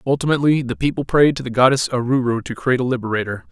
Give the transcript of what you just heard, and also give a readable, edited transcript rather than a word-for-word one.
Ultimately, the people prayed to the goddess Ororo to create a liberator.